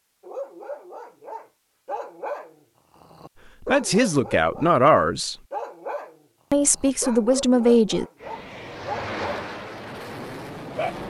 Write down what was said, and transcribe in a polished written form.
That's his lookout, not ours. He speaks of the wisdom of ages.